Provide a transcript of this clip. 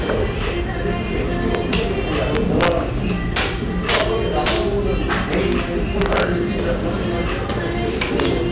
(no speech)